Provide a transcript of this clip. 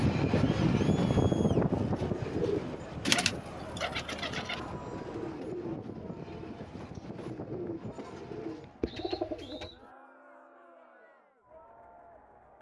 (no speech)